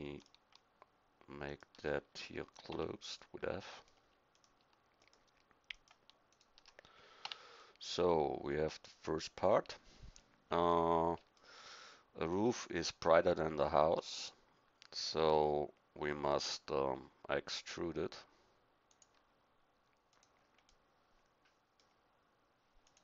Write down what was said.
make that here closed with F. So we have the first part. A roof is brighter than the house, so we must extrude it.